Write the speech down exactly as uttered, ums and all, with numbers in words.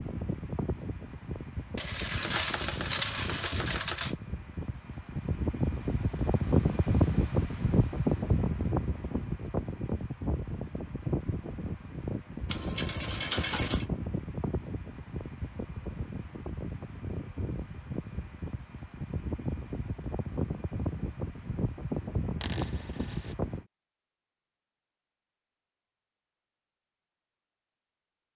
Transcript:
(no speech)